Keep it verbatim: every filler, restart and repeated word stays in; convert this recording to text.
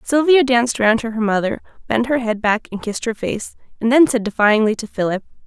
Sylvia danced round to her mother, bent her head back and kissed her face, and then said defiantly to Philip,